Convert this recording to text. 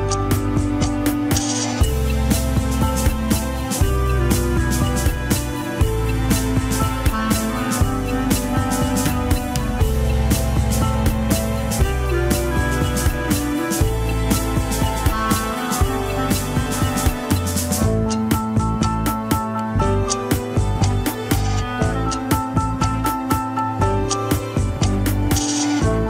(no speech)